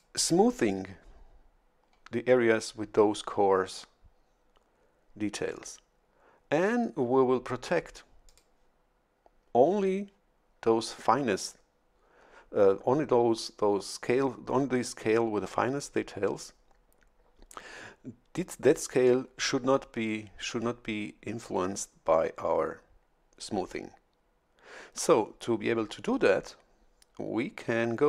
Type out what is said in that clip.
smoothing the areas with those coarse details. And we will protect only those finest, only the scale with the finest details. That scale should not be influenced by our smoothing. So to be able to do that, we can go